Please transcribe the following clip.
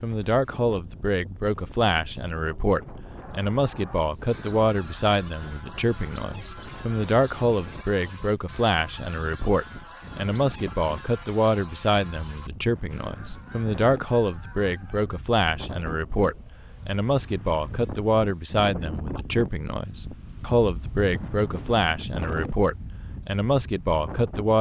From the dark hull of the brig broke a flash and a report, and a musket ball cut the water beside them with a chirping noise. From the dark hull of the brig broke a flash and a report, and a musket ball cut the water beside them with a chirping noise. From the dark hull of the brig broke a flash and a report, and a musket ball cut the water beside them with a chirping noise. Hull of the brig broke a flash and a report, and a musket ball cut the water